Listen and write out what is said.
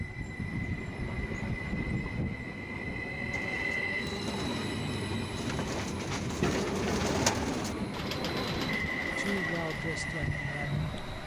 Too well distant.